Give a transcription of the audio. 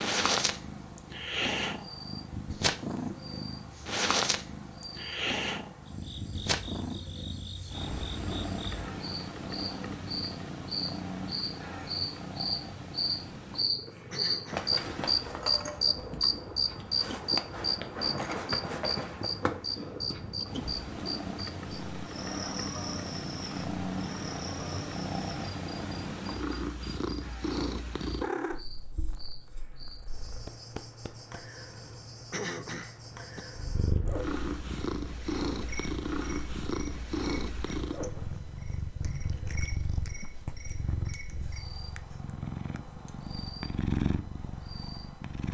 (no speech)